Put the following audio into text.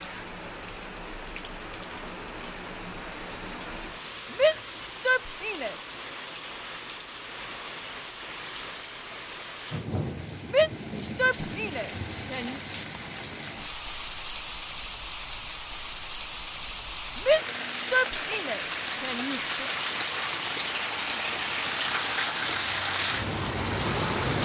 Mr. Penis! Mr. Penis! Mr. Penis! Can you